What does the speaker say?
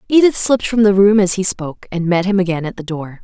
Edith slipped from the room as he spoke and met him again at the door.